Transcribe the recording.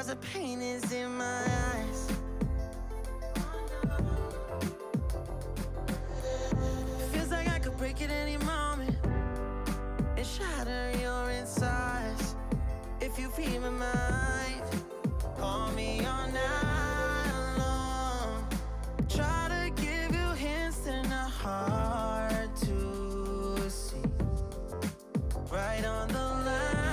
The pain is in my eyes. Feels like I could break at any moment and shatter your insides. If you read my mind, call me all night long. Try to give you hints that are hard to see. Right on the line.